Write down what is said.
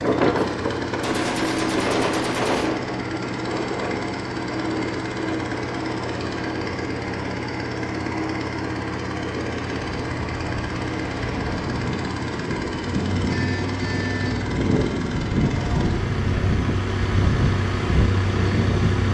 (no speech)